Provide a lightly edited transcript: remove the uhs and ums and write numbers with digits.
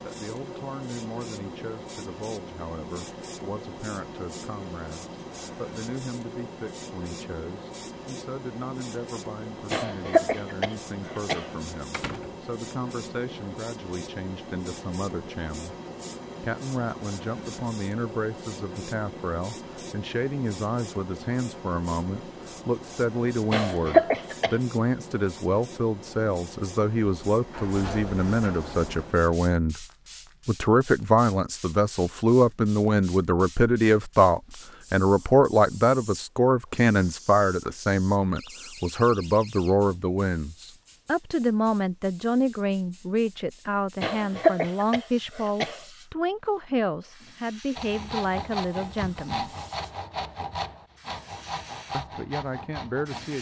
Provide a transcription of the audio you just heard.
The old Tarn knew more than he chose to divulge, however, was apparent to his comrades, but they knew him to be fixed when he chose, and so did not endeavor by importunity to gather anything further from him. So the conversation gradually changed into some other channel. Captain Ratlin jumped upon the inner braces of the taffrail, and shading his eyes with his hands for a moment, looked steadily to windward, then glanced at his well-filled sails as though he was loath to lose even a minute of such a fair wind. With terrific violence the vessel flew up in the wind with the rapidity of thought, and a report like that of a score of cannons fired at the same moment was heard above the roar of the winds. Up to the moment that Johnny Green reached out a hand for the long fishpole, Twinkleheels had behaved like a little gentleman. But yet I can't bear to see a